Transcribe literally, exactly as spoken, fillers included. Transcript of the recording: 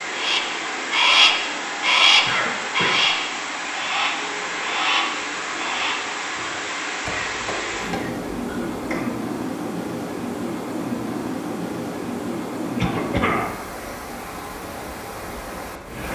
(no speech)